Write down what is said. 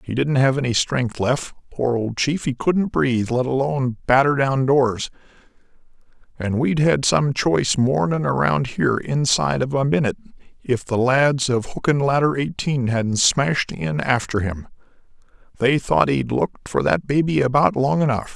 He didn't have any strength left. Poor old Chief, he couldn't breathe, let alone batter down doors. And we'd had some choice mornin' around here inside of a minute if the lads of Hook and Ladder 18 hadn't smashed in after him. They thought he'd looked for that baby about long enough.